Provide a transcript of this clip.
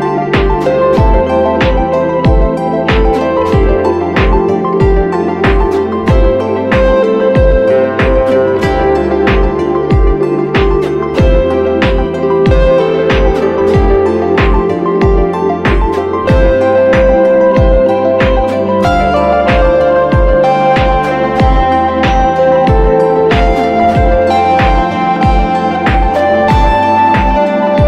(no speech)